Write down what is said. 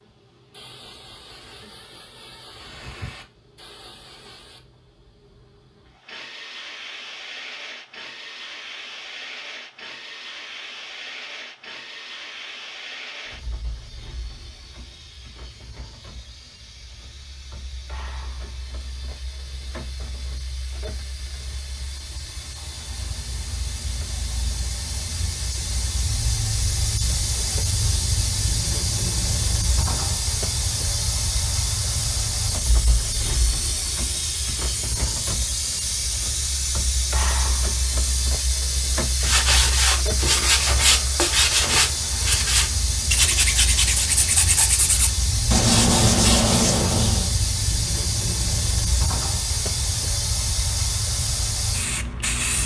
(no speech)